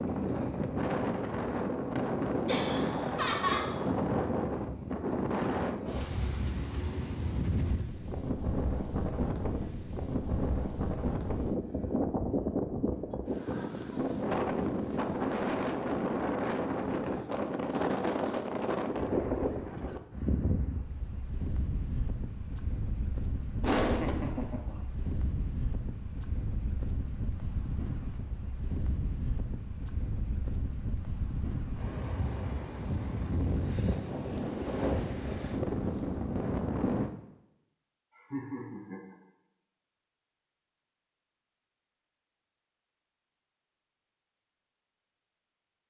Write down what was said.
(no speech)